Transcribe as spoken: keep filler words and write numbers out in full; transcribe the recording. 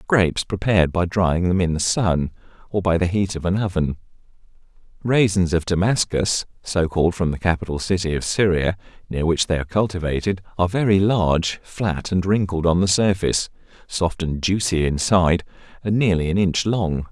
grapes prepared by drying them in the sun or by the heat of an oven. Raisins of Damascus, so called from the capital city of Syria, near which they are cultivated, are very large, flat and wrinkled on the surface, soft and juicy inside, and nearly an inch long,